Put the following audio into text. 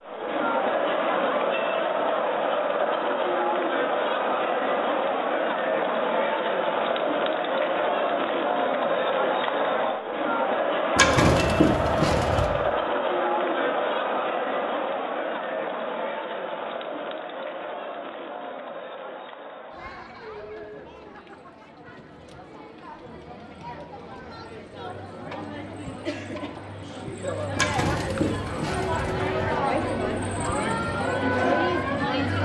(no speech)